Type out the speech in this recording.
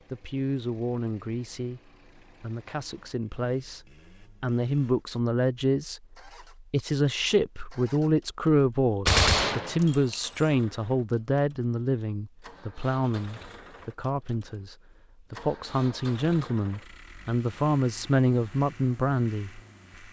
The pews are worn and greasy, and the cassocks in place, and the hymn books on the ledges. It is a ship with all its crew aboard, the timbers strained to hold the dead and the living, the ploughmen, the carpenters, the fox-hunting gentlemen, and the farmers smelling of mutton brandy.